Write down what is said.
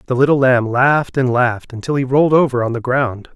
The little lamb laughed and laughed until he rolled over on the ground.